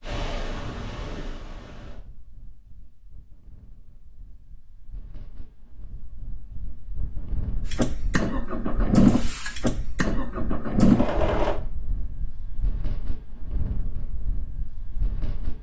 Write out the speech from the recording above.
(no speech)